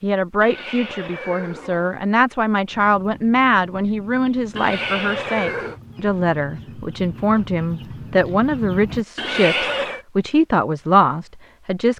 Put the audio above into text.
He had a bright future before him, sir, and that's why my child went mad when he ruined his life for her sake." A letter which informed him that one of the richest ships, which he thought was lost, had just